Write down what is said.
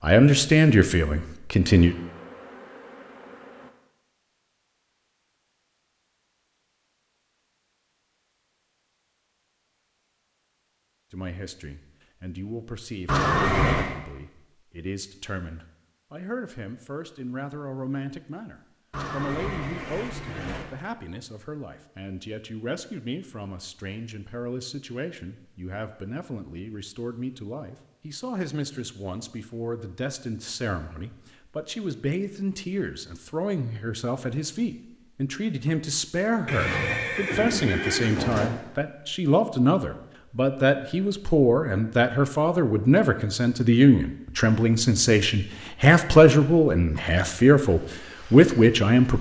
I understand your feeling, continued. To my history, and you will perceive how it is determined. I heard of him first in rather a romantic manner, from a lady who owes to him the happiness of her life, and yet you rescued me from a strange and perilous situation. You have benevolently restored me to life. He saw his mistress once before the destined ceremony, but she was bathed in tears and throwing herself at his feet, entreated him to spare her, confessing at the same time that she loved another, but that he was poor and that her father would never consent to the union. A trembling sensation, half pleasurable and half fearful, with which I am